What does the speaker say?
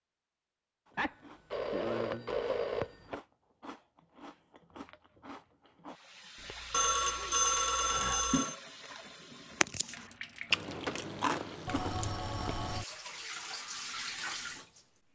(no speech)